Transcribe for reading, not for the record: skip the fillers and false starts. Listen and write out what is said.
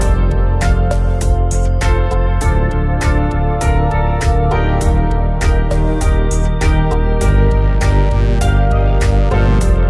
(no speech)